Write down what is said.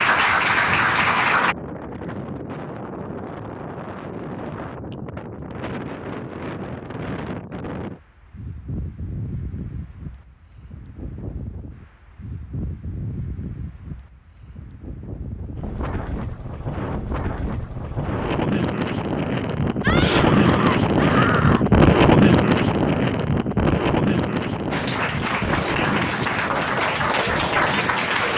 (no speech)